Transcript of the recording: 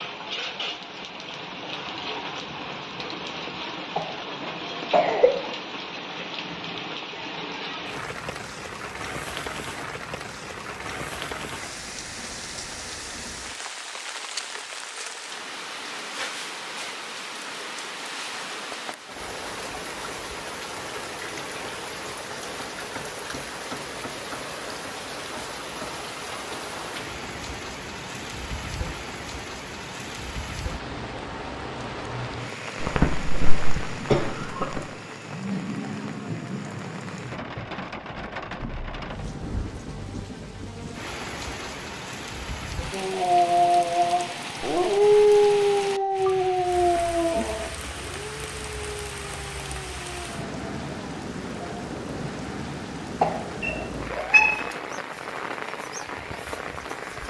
(no speech)